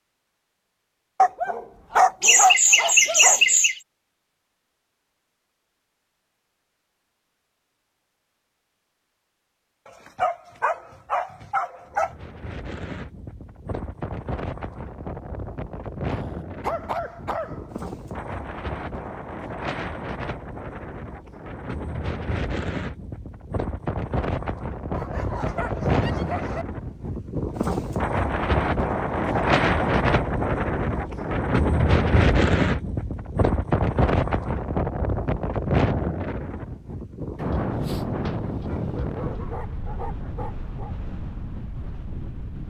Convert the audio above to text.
(no speech)